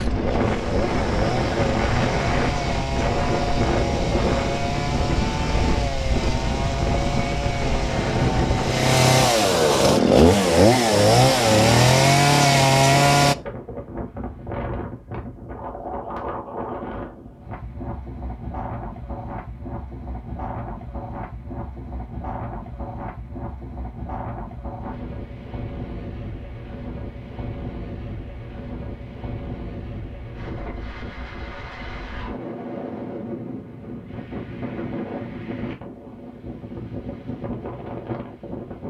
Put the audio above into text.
(no speech)